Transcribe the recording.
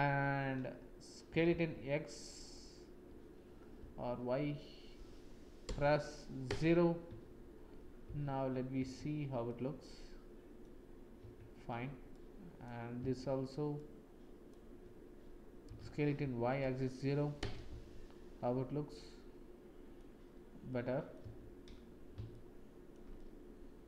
and scale it in x or y. Press 0. Now let me see how it looks. Fine. And this also, scale it in y axis 0. How it looks. Better.